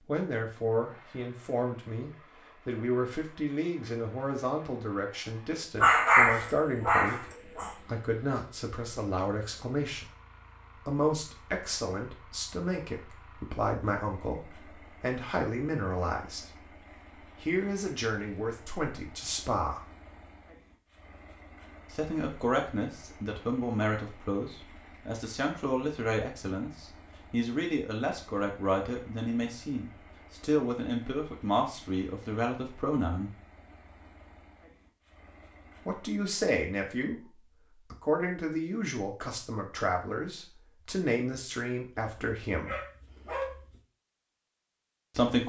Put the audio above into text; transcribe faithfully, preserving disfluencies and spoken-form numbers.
When, therefore, he informed me that we were fifty leagues in a horizontal direction distant from our starting point, I could not suppress a loud exclamation. "A most excellent stomachic," replied my uncle, "and highly mineralized. Here is a journey worth twenty to Spa." Setting up correctness, that humble merit of prose, as the central literary excellence, he is really a less correct writer than he may seem, still with an imperfect mastery of the relative pronoun. "What do you say, nephew, according to the usual custom of travelers, to name the stream after him?" Something